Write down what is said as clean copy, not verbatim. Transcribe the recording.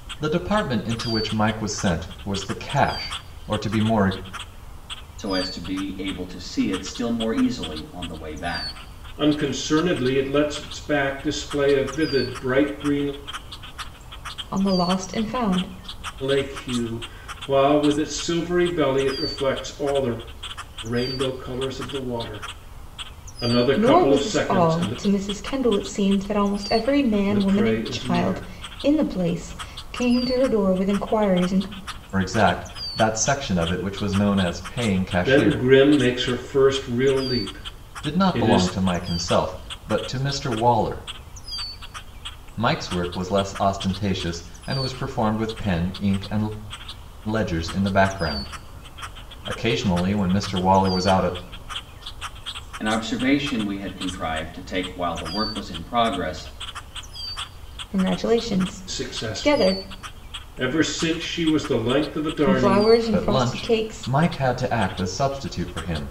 The department into which Mike was sent was the cache, or to be more... so as to be able to see it still more easily on the way back. Unconcernedly, it lets its back display a vivid, bright green... on the lost and found. ...lake hue, while with its silvery belly it reflects all the rainbow colors of the water. Another couple of seconds... and to Mrs. Kendall it seemed that almost every man, woman, and child in the place came to her door with inquiries and... or exact, that section of it which was known as paying cashier. Then Grimm makes her first real leap. Did not belong to Mike himself, but to Mr. Waller. Mike's work was less ostentatious and was performed with pen, ink, and ledgers in the background. Occasionally, when Mr. Waller was out at... an observation we had contrived to take while the work was in progress. Congratulations. Success. Together. Ever since she was the length of a darning... flowers and frosted cakes. Mike had to act as substitute for him,